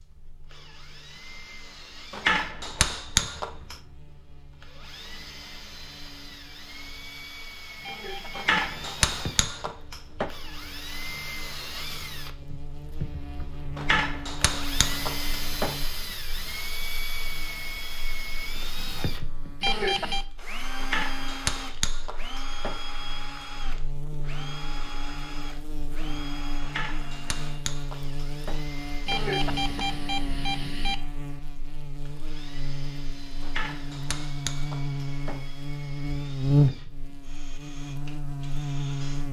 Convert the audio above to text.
(no speech)